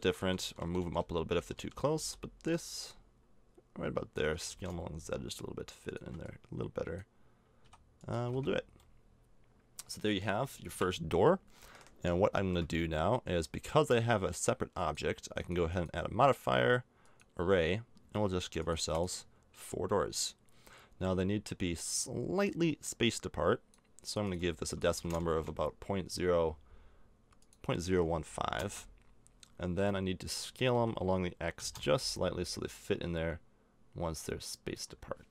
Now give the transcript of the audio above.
different, or move them up a little bit if they're too close, but this, right about there, scale them along Z just a little bit to fit it in there a little better. We'll do it. So there you have your first door. And what I'm going to do now is, because I have a separate object, I can go ahead and add a modifier, array, and we'll just give ourselves 4 doors. Now they need to be slightly spaced apart, so I'm going to give this a decimal number of about 0.015, and then I need to scale them along the X just slightly so they fit in there once they're spaced apart.